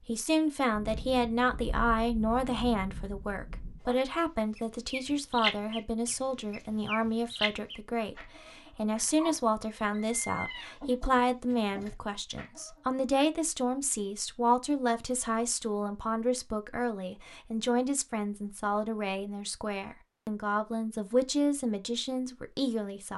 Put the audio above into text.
He soon found that he had not the eye nor the hand for the work, but it happened that the teacher's father had been a soldier in the army of Frederick the Great, and as soon as Walter found this out, he plied the man with questions. On the day the storm ceased, Walter left his high stool and ponderous book early, and joined his friends in solid array in their square. And goblins, of witches and magicians were eagerly sought.